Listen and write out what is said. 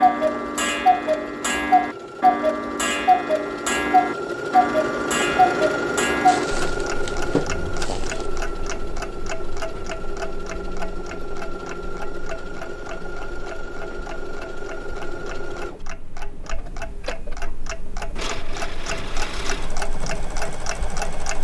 (no speech)